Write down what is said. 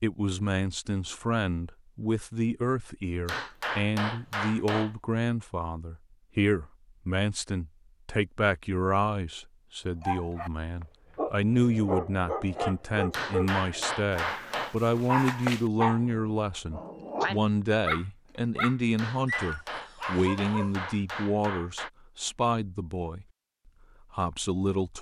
It was Manston's friend with the Earth Ear and the old grandfather. "Here, Manston, take back your eyes," said the old man. "I knew you would not be content in my stead, but I wanted you to learn your lesson." One day, an Indian hunter, wading in the deep waters, spied the boy. Hops a little